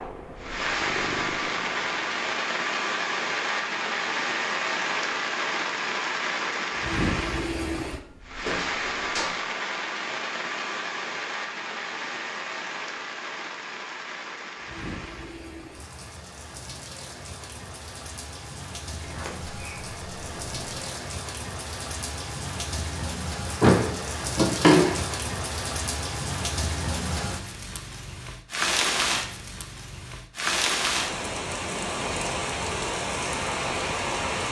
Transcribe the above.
(no speech)